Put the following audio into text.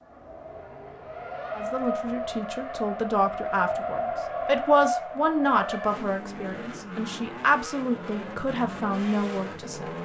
as the literature teacher told the doctor afterwards. It was one notch above her experience, and she absolutely could have found no word to say.